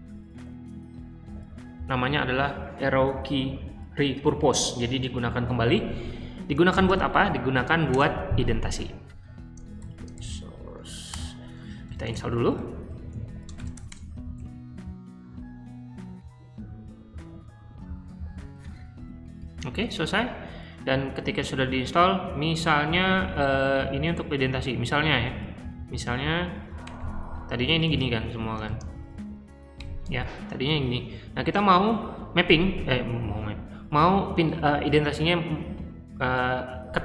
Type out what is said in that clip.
Namanya adalah arrow key repurpose. Jadi digunakan kembali. Digunakan buat apa? Digunakan buat indentasi. Source. Kita install dulu. Oke, selesai. Dan ketika sudah diinstal, misalnya ini untuk indentasi, misalnya ya. Misalnya tadinya ini gini kan semua kan. Ya, tadinya ini. Nah, kita mau mapping, mau indentasinya